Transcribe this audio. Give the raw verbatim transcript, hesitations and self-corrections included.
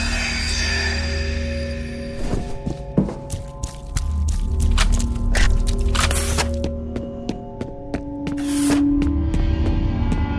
(no speech)